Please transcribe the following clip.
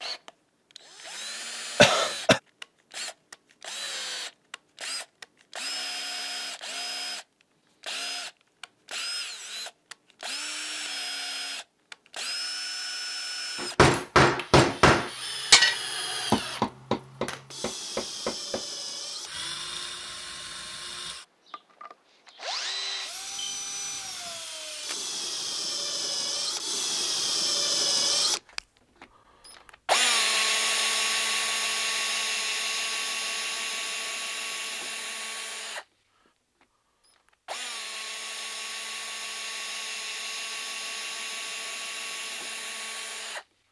(no speech)